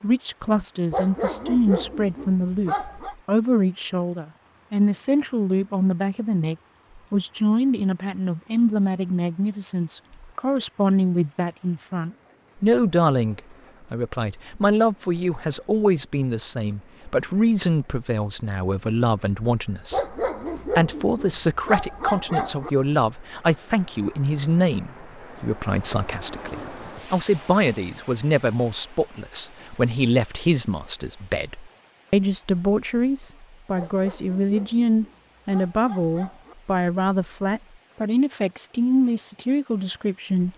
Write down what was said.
Rich clusters and festoons spread from the loop over each shoulder, and the central loop on the back of the neck was joined in a pattern of emblematic magnificence corresponding with that in front. "No, darling," I replied, "my love for you has always been the same, but reason prevails now over love and wantonness. And for the Socratic continence of your love, I thank you in his name," he replied sarcastically. "Alcibiades was never more spotless when he left his master's bed." Outrageous debaucheries, by gross irreligion, and above all, by a rather flat, but in effect stingingly satirical description